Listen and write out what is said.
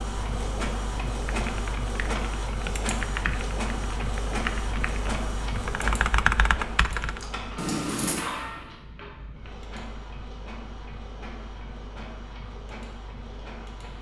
(no speech)